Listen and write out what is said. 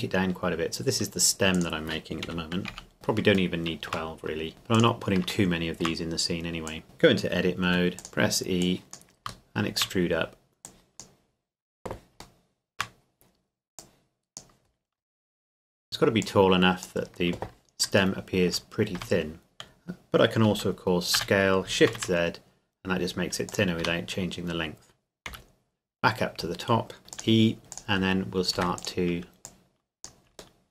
it down quite a bit. So this is the stem that I'm making at the moment. Probably don't even need 12 really, but I'm not putting too many of these in the scene anyway. Go into edit mode, press E and extrude up. It's got to be tall enough that the stem appears pretty thin, but I can also of course scale, Shift Z, and that just makes it thinner without changing the length. Back up to the top, E, and then we'll start to